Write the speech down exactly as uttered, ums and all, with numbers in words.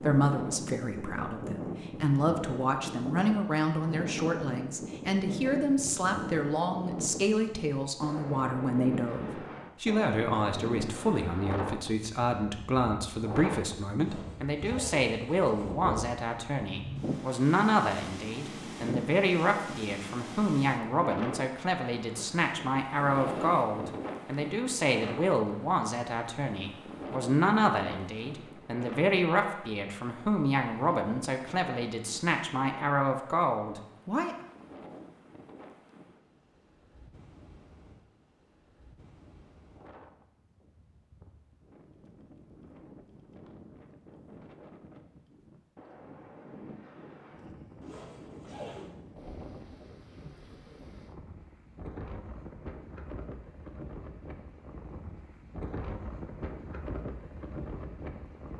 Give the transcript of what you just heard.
Their mother was very proud of them and loved to watch them running around on their short legs and to hear them slap their long, scaly tails on the water when they dove. She allowed her eyes to rest fully on the elephant suit's ardent glance for the briefest moment. And they do say that Will, who was at our tourney, was none other, indeed, than the very Roughbeard from whom young Robin so cleverly did snatch my arrow of gold. And they do say that Will, who was at our tourney, was none other, indeed, than the very Roughbeard from whom young Robin so cleverly did snatch my arrow of gold. What?